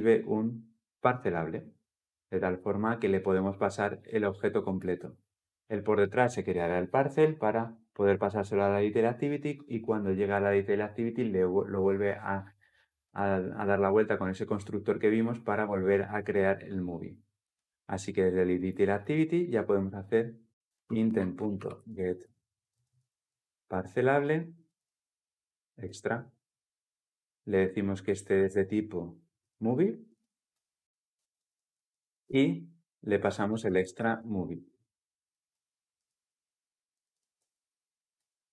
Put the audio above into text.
un parcelable, de tal forma que le podemos pasar el objeto completo. El por detrás se creará el parcel para poder pasárselo a la detail activity y cuando llega a la detail activity lo vuelve a dar la vuelta con ese constructor que vimos para volver a crear el movie. Así que desde el detail activity ya podemos hacer intent.getParcelable extra. Le decimos que este es de tipo movie y le pasamos el extra movie.